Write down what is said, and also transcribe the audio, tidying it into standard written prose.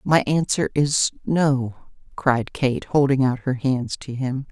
"My answer is no," cried Kate, holding out her hands to him.